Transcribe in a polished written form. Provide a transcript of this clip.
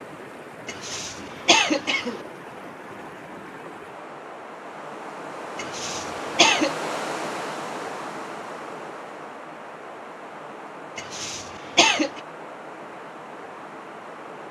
(no speech)